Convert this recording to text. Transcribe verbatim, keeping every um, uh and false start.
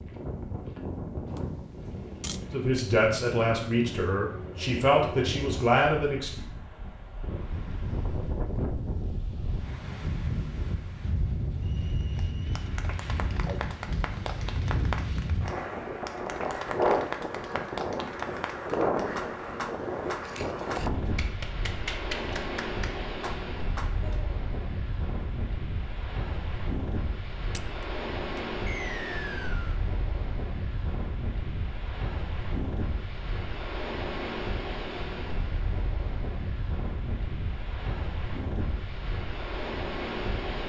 His debts at last reached her, she felt that she was glad of an excuse.